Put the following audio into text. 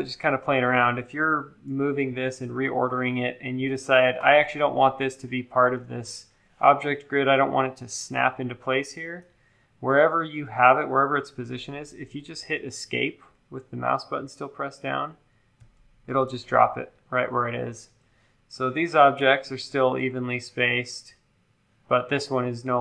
Just kind of playing around. If you're moving this and reordering it and you decide, I actually don't want this to be part of this object grid, I don't want it to snap into place here, wherever you have it, wherever its position is, if you just hit escape with the mouse button still pressed down, it'll just drop it right where it is. So these objects are still evenly spaced, but this one is no